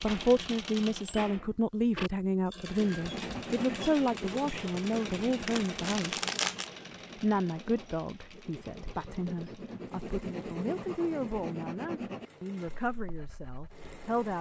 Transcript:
But unfortunately Mrs. Darling could not leave it hanging out the window. It looked so like the washing and mould of all home at the house. "Nanna, good dog," he said, patting her. "I've put a little milk into your bowl, Nanna." Recover yourself, held out